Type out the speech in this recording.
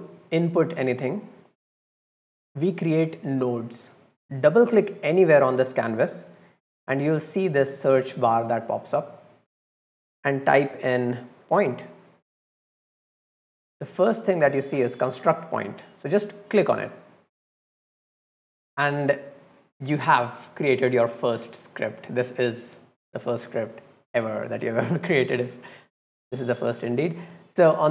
input anything, we create nodes. Double click anywhere on this canvas and you'll see this search bar that pops up, and type in point. The first thing that you see is construct point. So just click on it and you have created your first script. This is the first script ever that you've ever created. This is the first indeed. So on